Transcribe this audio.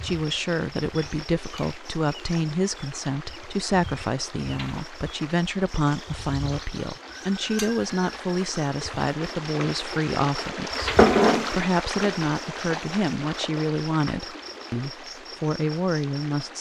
She was sure that it would be difficult to obtain his consent to sacrifice the animal, but she ventured upon a final appeal. And Cheetah was not fully satisfied with the boy's free offerings. Perhaps it had not occurred to him what she really wanted, for a warrior must